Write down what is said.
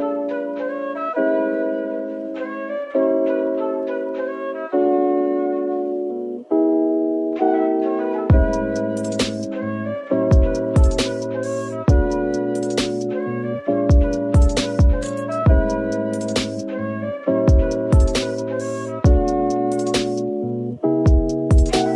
(no speech)